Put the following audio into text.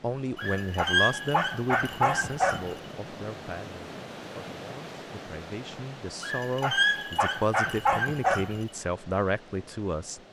Only when we have lost them do we become sensible of their value. For the want, the privation, the sorrow is the positive communicating itself directly to us.